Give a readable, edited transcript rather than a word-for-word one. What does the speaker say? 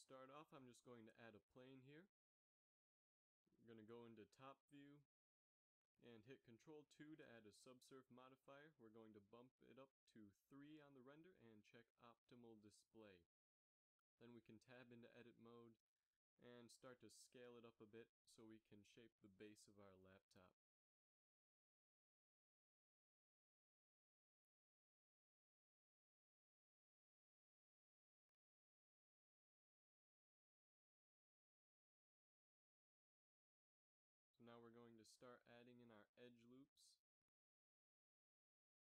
start off, I'm just going to add a plane here. I'm going to go into top view and hit Ctrl 2 to add a subsurf modifier. We're going to bump it up to 3 on the render and check optimal display. Then we can tab into edit mode and start to scale it up a bit so we can shape the base of our laptop. So now we're going to start adding in our edge loops.